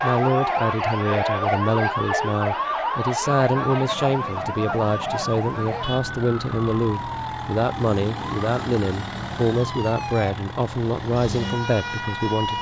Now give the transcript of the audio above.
"My lord," added Henrietta with a melancholy smile, "it is sad and almost shameful to be obliged to say that we have passed the winter in the Louvre, without money, without linen, almost without bread, and often not rising from bed because we wanted